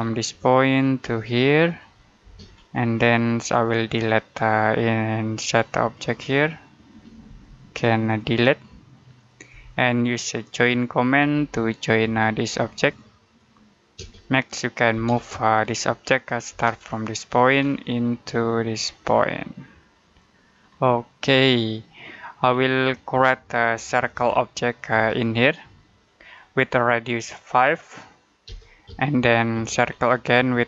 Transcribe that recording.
from this point to here, and then I will delete insert object here. Can delete and use a join command to join this object. Next, you can move this object start from this point into this point. Okay, I will create a circle object in here with a radius 5, and then circle again with